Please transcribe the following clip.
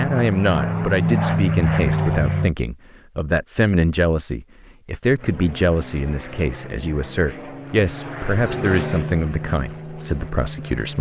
That I am not, but I did speak in haste without thinking, of that feminine jealousy. If there could be jealousy in this case, as you assert, yes, perhaps there is something of the kind, said the prosecutor, smiling.